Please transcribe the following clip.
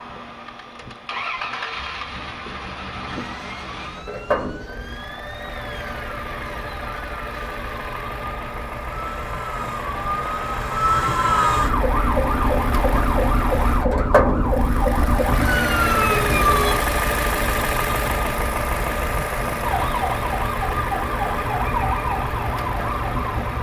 (no speech)